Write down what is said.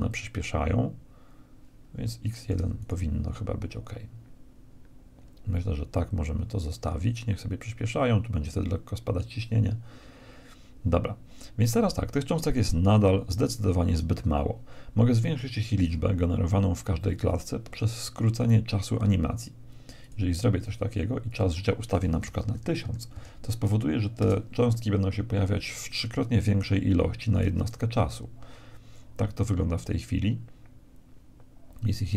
One przyspieszają, więc x1 powinno chyba być ok. Myślę, że tak możemy to zostawić. Niech sobie przyspieszają, tu będzie wtedy lekko spadać ciśnienie. Dobra, więc teraz tak, tych cząstek jest nadal zdecydowanie zbyt mało. Mogę zwiększyć ich liczbę generowaną w każdej klatce poprzez skrócenie czasu animacji. Jeżeli zrobię coś takiego i czas życia ustawię na przykład na 1000, to spowoduje, że te cząstki będą się pojawiać w 3-krotnie większej ilości na jednostkę czasu. Tak to wygląda w tej chwili. Jest ich